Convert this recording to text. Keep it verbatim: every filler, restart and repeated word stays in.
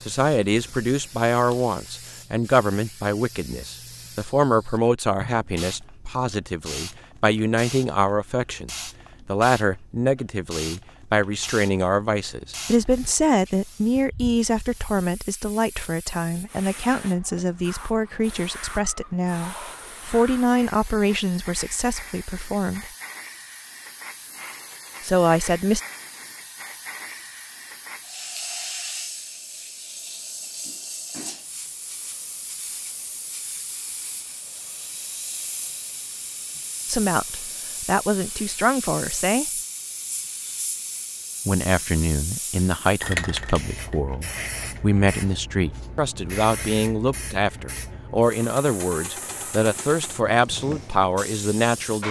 Society is produced by our wants, and government by wickedness. The former promotes our happiness positively by uniting our affections, the latter negatively by restraining our vices. It has been said that mere ease after torment is delight for a time, and the countenances of these poor creatures expressed it now. Forty-nine operations were successfully performed. So I said, Mister amount. That wasn't too strong for her, say? One afternoon, in the height of this public quarrel, we met in the street, trusted without being looked after, or in other words, that a thirst for absolute power is the natural